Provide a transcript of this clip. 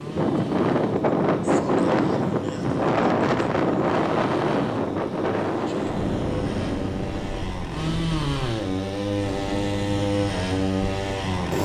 (no speech)